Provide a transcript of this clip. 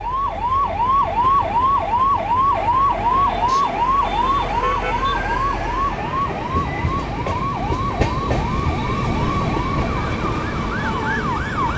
(no speech)